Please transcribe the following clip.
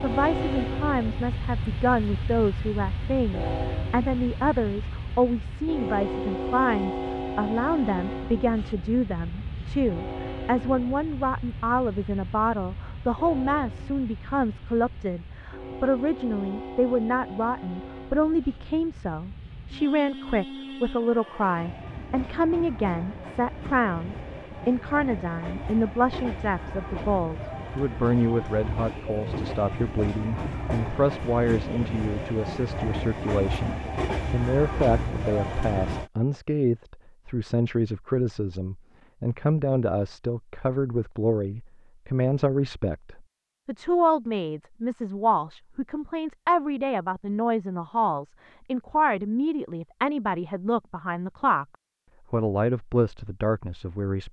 For vices and crimes must have begun with those who lack things, and then the others, always seeing vices and crimes around them, began to do them, too. As when one rotten olive is in a bottle, the whole mass soon becomes corrupted. But originally they were not rotten, but only became so. She ran quick, with a little cry, and coming again, sat crowned, incarnadine, in the blushing depths of the gold. He would burn you with red-hot coals to stop your bleeding, and thrust wires into you to assist your circulation. In their effect, they have passed, unscathed, through centuries of criticism, and come down to us still covered with glory, commands our respect. The two old maids, Mrs. Walsh, who complains every day about the noise in the halls, inquired immediately if anybody had looked behind the clock. What a light of bliss to the darkness of weary